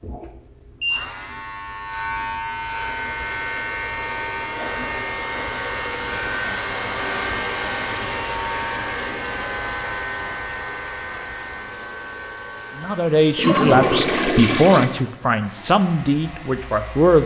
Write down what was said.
Another day should elapse before I should find some deed which was worthy